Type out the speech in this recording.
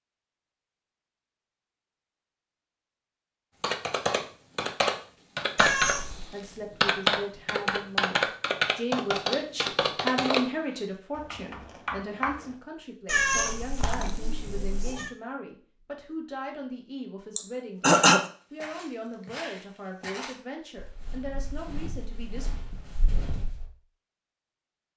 and slept with his red-haired mother. Jane was rich, having inherited a fortune and a handsome country place from a young man whom she was engaged to marry, but who died on the eve of his wedding day. We are only on the verge of our great adventure, and there is no reason to be